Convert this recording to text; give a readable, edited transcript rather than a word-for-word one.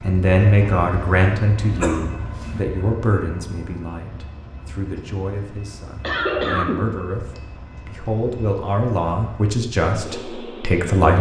And then may God grant unto you that your burdens may be light, through the joy of his Son. Man murdereth. Behold, will our law, which is just, take the life